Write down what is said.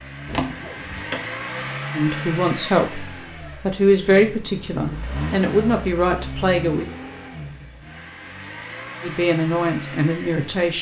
and who wants help, but who is very particular, and it would not be right to plague her with. It would be an annoyance and an irritation.